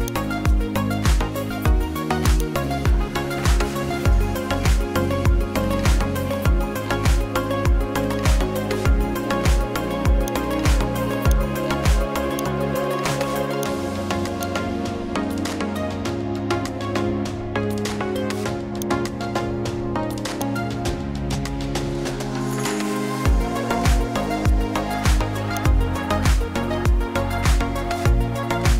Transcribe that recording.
(no speech)